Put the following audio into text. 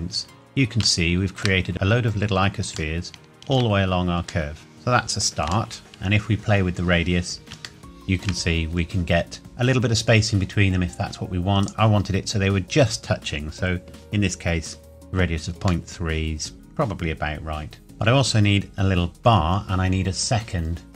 You can see we've created a load of little icospheres all the way along our curve. So that's a start. And if we play with the radius, you can see we can get a little bit of space in between them if that's what we want. I wanted it so they were just touching. So in this case, a radius of 0.3 is probably about right. But I also need a little bar, and I need a second